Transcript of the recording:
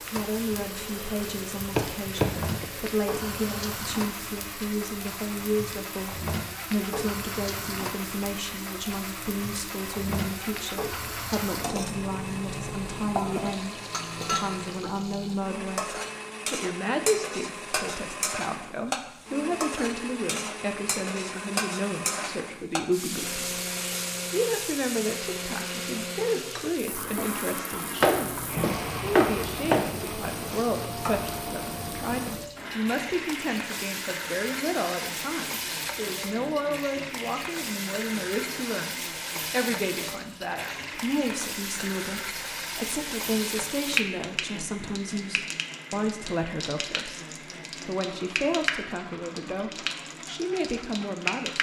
Not only read a few pages on that occasion, but later he had an opportunity of perusing the whole year's record and had absorbed a great deal of information which might have been useful to him in the future, had not something lying at his untimely end at the hands of an unknown murderer. But your Majesty, protested Cowbell, who had returned to the room after sending 100 gnomes to search for the Oogagook. You must remember that TikTok is a very curious and interesting machine. It would be a shame to deprive the world of such a clever trident. You must be content to gain such very little at a time. There is no royal road to walking any more than there is to learn. Every day defines that. No, said Mr. Miller, except that there is a station there which I sometimes use. Wise to let her go first, for when she fails to conquer Oogago, she may become more modest